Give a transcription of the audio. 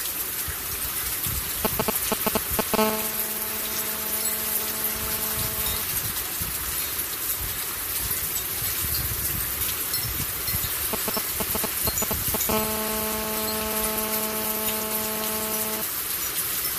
(no speech)